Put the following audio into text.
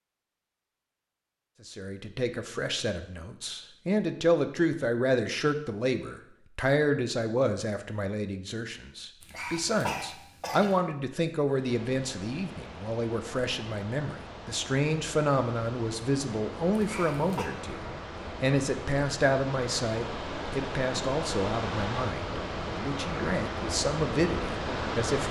Necessary to take a fresh set of notes, and to tell the truth, I rather shirked the labor, tired as I was after my late exertions. Besides, I wanted to think over the events of the evening while they were fresh in my memory. The strange phenomenon was visible only for a moment or two, and as it passed out of my sight, it passed also out of my mind, which he drank with some avidity, as if